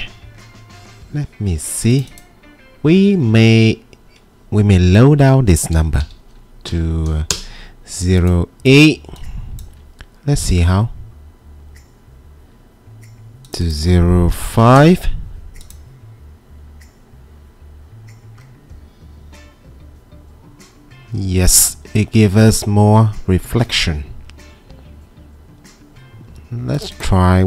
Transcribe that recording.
Let me see. We may load down this number to 08. Let's see how. To 05. Yes, it gives us more reflection. Let's try